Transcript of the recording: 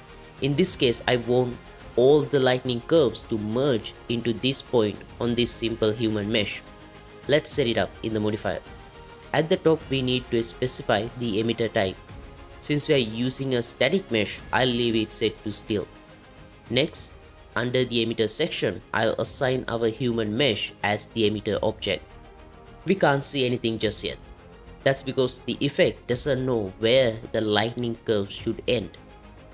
In this case, I want all the lightning curves to merge into this point on this simple human mesh. Let's set it up in the modifier. At the top, we need to specify the emitter type. Since we are using a static mesh, I'll leave it set to still. Next, under the emitter section, I'll assign our human mesh as the emitter object. We can't see anything just yet. That's because the effect doesn't know where the lightning curve should end.